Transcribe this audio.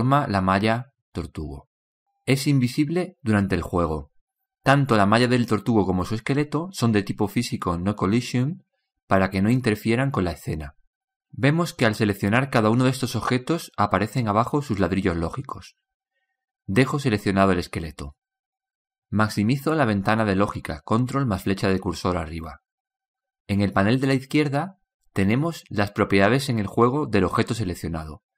forma la malla tortugo. Es invisible durante el juego. Tanto la malla del tortugo como su esqueleto son de tipo físico no collision para que no interfieran con la escena. Vemos que al seleccionar cada uno de estos objetos aparecen abajo sus ladrillos lógicos. Dejo seleccionado el esqueleto. Maximizo la ventana de lógica, control más flecha de cursor arriba. En el panel de la izquierda tenemos las propiedades en el juego del objeto seleccionado.